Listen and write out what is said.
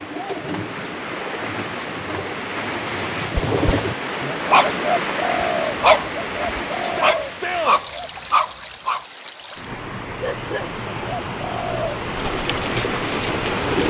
(no speech)